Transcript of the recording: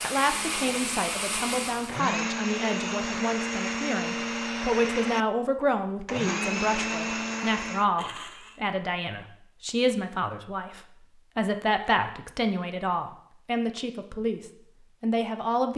At last they came in sight of a tumble-down cottage on the edge of what had once been a clearing, but which was now overgrown with weeds and brushwood. And after all, added Diana, she is my father's wife, as if that fact extenuated all, and the chief of police, and they have all of the